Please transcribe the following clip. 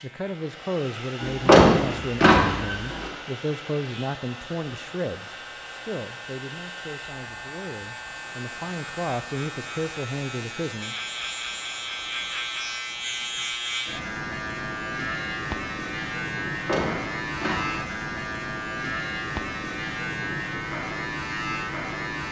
The cut of his clothes would have made him pass for an African if those clothes had not been torn to shreds. Still, they did not show signs of wear, and the fine cloth beneath the careful hands of the prisoner